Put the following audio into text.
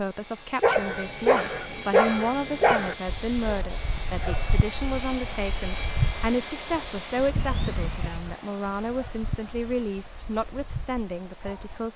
purpose of capturing this man, by whom one of the Senate had been murdered, that the expedition was undertaken, and its success was so acceptable to them that Morano was instantly released, notwithstanding the political